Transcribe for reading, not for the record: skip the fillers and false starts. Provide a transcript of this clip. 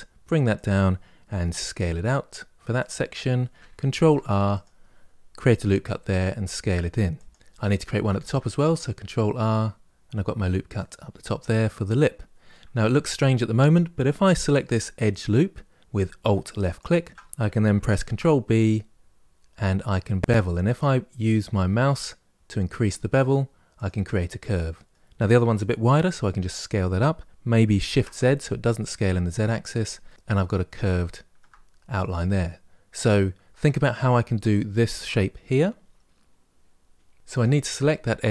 bring that down and scale it out for that section. Control R, create a loop cut there and scale it in. I need to create one at the top as well, so Control R, and I've got my loop cut up the top there for the lip. Now it looks strange at the moment, but if I select this edge loop with Alt left click, I can then press Control B and I can bevel, and if I use my mouse to increase the bevel, I can create a curve. Now the other one's a bit wider, so I can just scale that up, maybe Shift Z so it doesn't scale in the Z axis, and I've got a curved outline there. So think about how I can do this shape here. So I need to select that edge